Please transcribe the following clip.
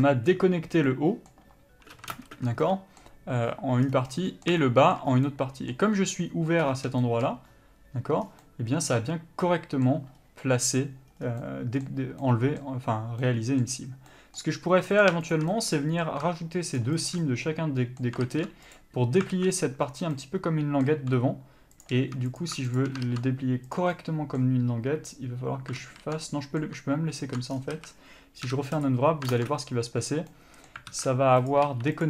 On a déconnecté le haut, d'accord, en une partie, et le bas en une autre partie. Et comme je suis ouvert à cet endroit-là, d'accord, eh bien ça va bien correctement placer, réaliser une cime. Ce que je pourrais faire éventuellement, c'est venir rajouter ces deux cimes de chacun des côtés pour déplier cette partie un petit peu comme une languette devant. Et du coup, si je veux les déplier correctement comme une languette, il va falloir que je fasse... Non, je peux même laisser comme ça en fait. Si je refais un unwrap, vous allez voir ce qui va se passer. Ça va avoir déconnecté